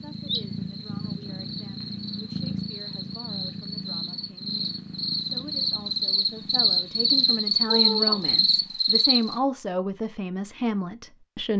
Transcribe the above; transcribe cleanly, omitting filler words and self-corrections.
Thus it is in the drama we are examining, which Shakespeare has borrowed from the drama King Lear. So it is also with Othello, taken from an Italian romance. The same also with the famous Hamlet.